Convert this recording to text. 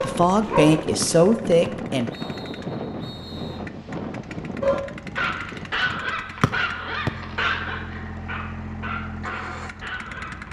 The fog bank is so thick and